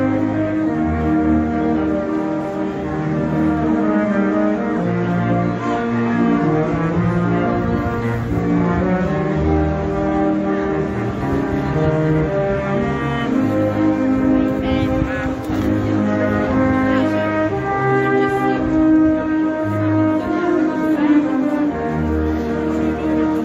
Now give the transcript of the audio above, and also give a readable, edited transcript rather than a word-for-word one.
(no speech)